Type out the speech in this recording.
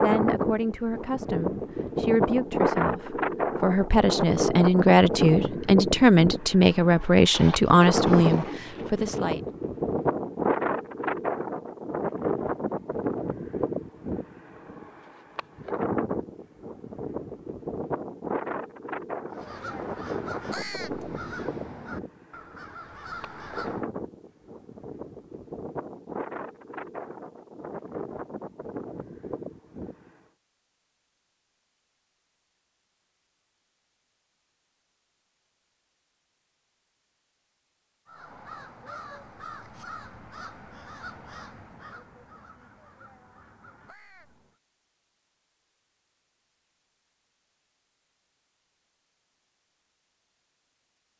Then, according to her custom, she rebuked herself for her pettishness and ingratitude, and determined to make a reparation to honest William for the slight.